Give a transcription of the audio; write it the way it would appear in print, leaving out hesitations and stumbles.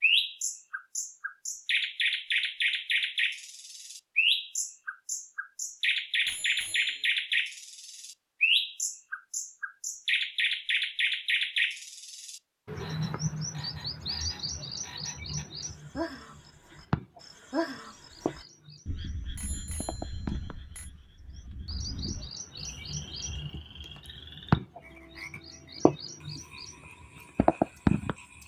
(no speech)